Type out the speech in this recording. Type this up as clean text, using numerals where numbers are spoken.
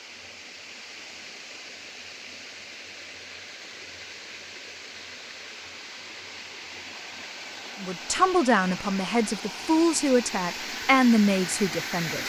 would tumble down upon the heads of the fools who attack and the knaves who defend it.